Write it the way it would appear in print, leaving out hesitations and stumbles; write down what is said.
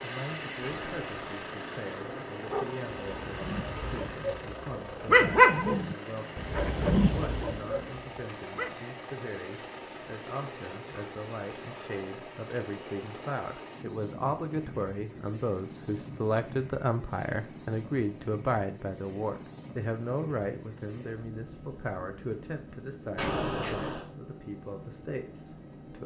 Nej, det är säkert lite fel, men det skulle ändå vara intressant för dig. Recognize uncertainty severity as often as the light and shade of everything cloud. It was obligatory on those who selected the umpire and agreed to abide by the award. They have no right within their municipal power to attempt to decide the business of the people of the states. To